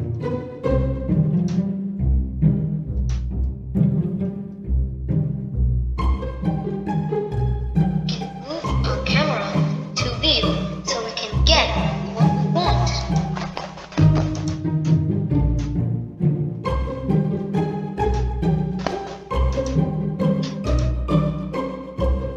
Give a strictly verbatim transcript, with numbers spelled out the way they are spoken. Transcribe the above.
(no speech)